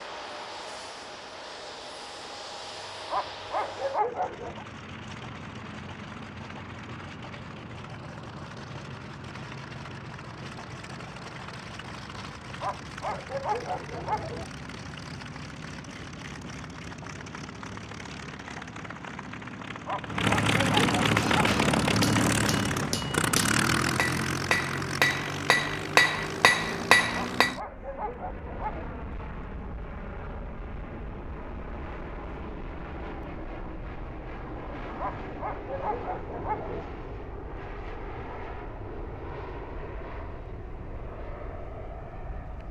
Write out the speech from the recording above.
(no speech)